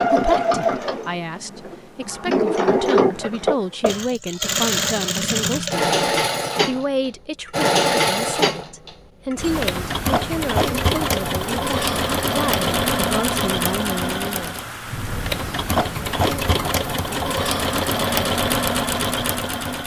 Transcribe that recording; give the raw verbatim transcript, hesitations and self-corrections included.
I asked, expecting from her tone to be told she had wakened to find the gun was some ghosting. He weighed each word and said it, and he made a general and favorable impression that belongs to the well known.